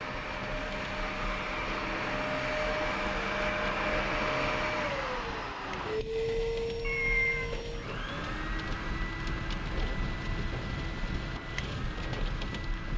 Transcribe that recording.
(no speech)